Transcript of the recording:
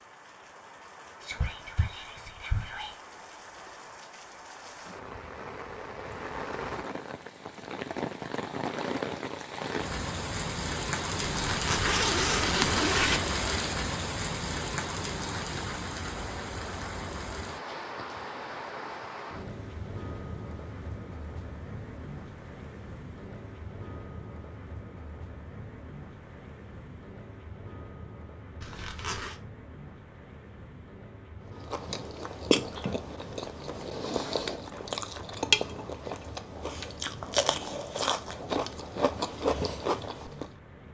(no speech)